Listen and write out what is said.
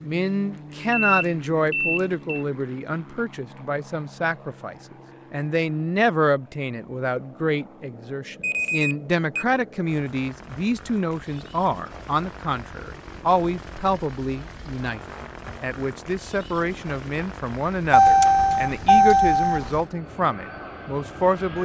Men cannot enjoy political liberty unpurchased by some sacrifices, and they never obtain it without great exertions. In democratic communities, these two notions are, on the contrary, always palpably united, at which this separation of men from one another, and the egotism resulting from it, most forcibly